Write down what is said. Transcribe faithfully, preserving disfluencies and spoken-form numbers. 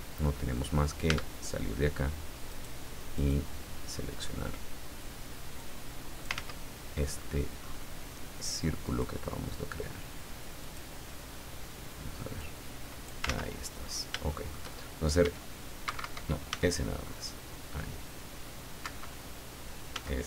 no tenemos más que salir de acá y seleccionar este círculo que acabamos de crear. Vamos a ver, ahí estás. Ok, vamos a hacer, no, ese nada más, ahí, ese,